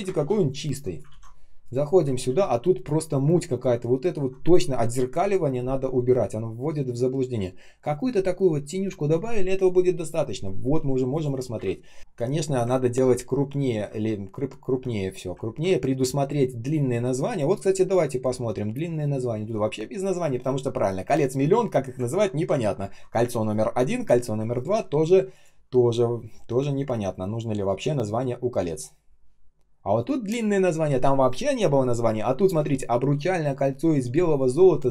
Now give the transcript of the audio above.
Видите, какой он чистый. Заходим сюда, а тут просто муть какая-то. Вот это вот точно отзеркаливание надо убирать. Оно вводит в заблуждение. Какую-то такую вот тенюшку добавили, этого будет достаточно. Вот мы уже можем рассмотреть. Конечно, надо делать крупнее, или крупнее все. Крупнее, предусмотреть длинные названия. Вот, кстати, давайте посмотрим. Длинные названия. Тут вообще без названий, потому что правильно. Колец миллион, как их называть, непонятно. Кольцо номер 1, кольцо номер 2 тоже непонятно. Нужно ли вообще название у колец. А вот тут длинные названия, там вообще не было названия. А тут, смотрите, обручальное кольцо из белого золота